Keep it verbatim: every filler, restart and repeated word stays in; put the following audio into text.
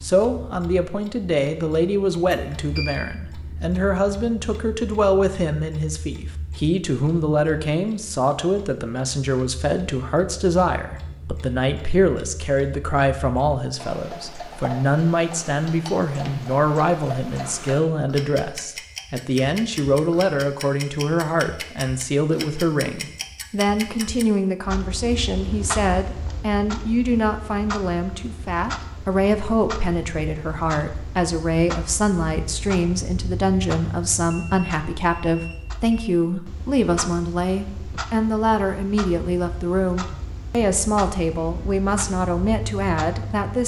So, on the appointed day, the lady was wedded to the baron, and her husband took her to dwell with him in his fief. He to whom the letter came saw to it that the messenger was fed to heart's desire, but the knight peerless carried the cry from all his fellows, for none might stand before him, nor rival him in skill and address. At the end she wrote a letter according to her heart, and sealed it with her ring. Then, continuing the conversation, he said, "And you do not find the lamb too fat?" A ray of hope penetrated her heart, as a ray of sunlight streams into the dungeon of some unhappy captive. "Thank you. Leave us, Mondelais." And the latter immediately left the room. A small table, we must not omit to add that this